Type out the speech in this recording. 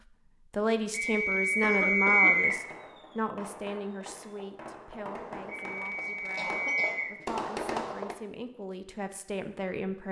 The lady's temper is none of the mildest, notwithstanding her sweet, pale face and lofty brow, where thought and suffering seem equally to have stamped their impress.